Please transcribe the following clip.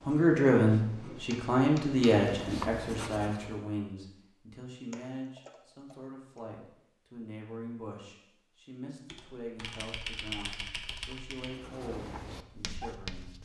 Hunger-driven, she climbed to the edge and exercised her wings until she managed some sort of flight to a neighboring bush. She missed the twig and fell to the ground, where she lay cold and shivering.